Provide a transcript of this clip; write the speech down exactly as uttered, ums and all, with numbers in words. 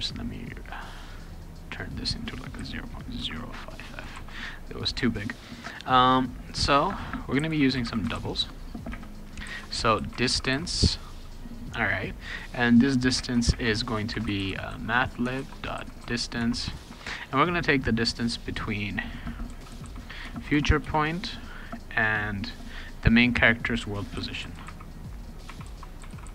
So let me turn this into like a zero point zero five F. It was too big. Um, so we're going to be using some doubles. So distance, alright, and this distance is going to be uh, mathlib.distance, and we're going to take the distance between future point and the main character's world position.